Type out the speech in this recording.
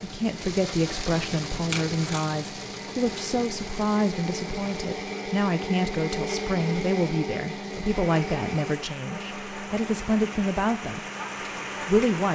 I can't forget the expression in Paul Irving's eyes. He looked so surprised and disappointed. Now I can't go till spring, but they will be there. People like that never change. That is the splendid thing about them. Willie White